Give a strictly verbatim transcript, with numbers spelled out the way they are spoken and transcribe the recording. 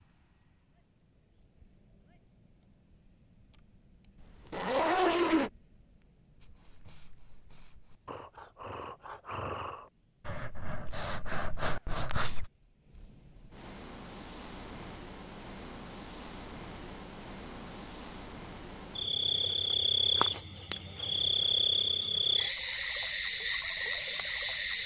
(no speech)